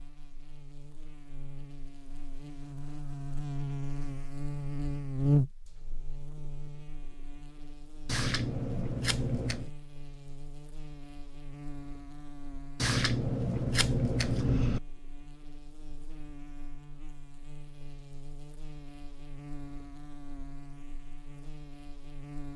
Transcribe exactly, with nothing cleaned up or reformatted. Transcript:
(no speech)